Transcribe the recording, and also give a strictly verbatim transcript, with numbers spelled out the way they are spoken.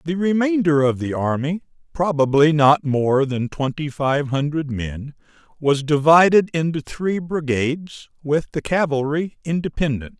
The remainder of the army, probably not more than twenty-five hundred men, was divided into three brigades, with the cavalry independent.